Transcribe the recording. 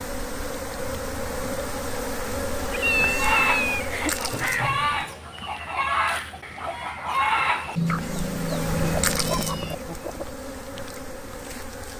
(no speech)